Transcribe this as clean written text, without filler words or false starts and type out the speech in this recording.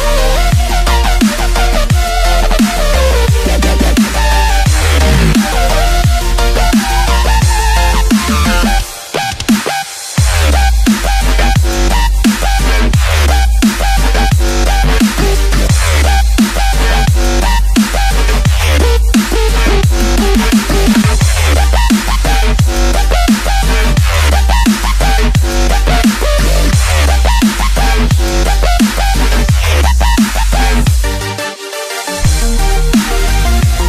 (no speech)